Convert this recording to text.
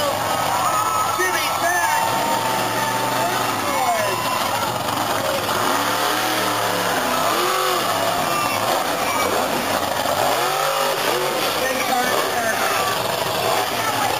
(no speech)